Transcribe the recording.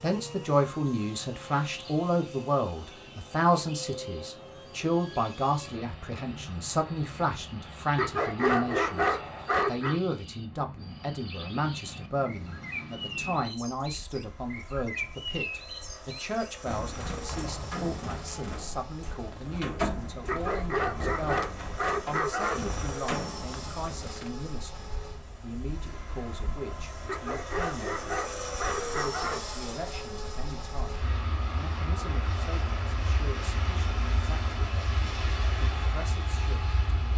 Thence the joyful news had flashed all over the world. 1,000 cities, chilled by ghastly apprehensions, suddenly flashed into frantic illuminations. They knew of it in Dublin, Edinburgh, Manchester, Birmingham, at the time when I stood upon the verge of the pit. The church bells that had ceased a fortnight since suddenly caught the news, until all England was bellbound. On the 2nd of July came a crisis in the ministry, the immediate cause of which was the Ukraine invasion. For if it was the elections at any time, the mechanism of the Soviets assured sufficient exactitude. If the press had stripped to the